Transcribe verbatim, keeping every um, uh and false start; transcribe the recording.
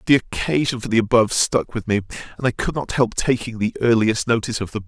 The occasion for the above stuck with me, and I could not help taking the earliest notice of them.